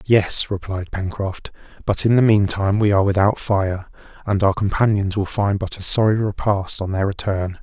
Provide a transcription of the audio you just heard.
"Yes," replied Pencroft, "but in the meantime we are without fire, and our companions will find but a sorry repast on their return."